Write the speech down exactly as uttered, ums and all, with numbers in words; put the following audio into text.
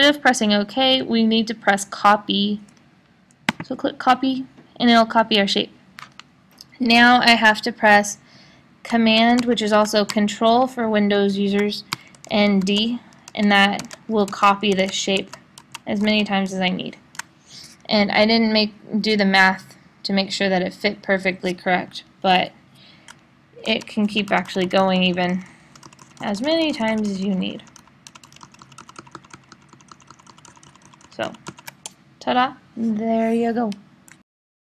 Instead of pressing OK, we need to press copy. So click copy, and it'll copy our shape. Now I have to press Command, which is also Control for Windows users, and D, and that will copy this shape as many times as I need. And I didn't make do the math to make sure that it fit perfectly correct, but it can keep actually going even as many times as you need. So, ta-da, there you go.